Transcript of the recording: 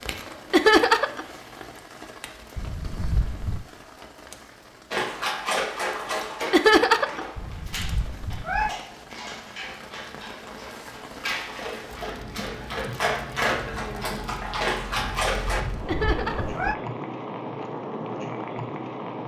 (no speech)